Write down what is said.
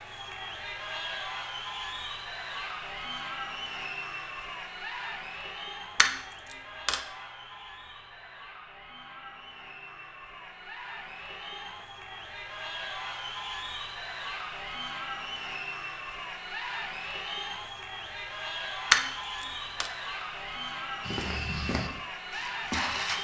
(no speech)